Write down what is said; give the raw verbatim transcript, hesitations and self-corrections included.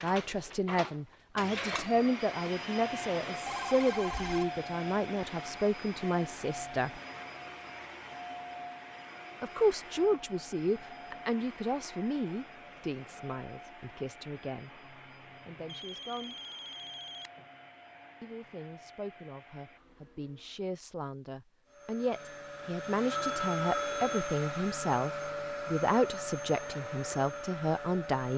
I trust in heaven, I had determined that I would never say a syllable to you that I might not have spoken to my sister. Of course George will see you, and you could ask for me. Dean smiled and kissed her again, and then she was gone. Evil things spoken of her had been sheer slander, and yet he had managed to tell her everything of himself without subjecting himself to her undying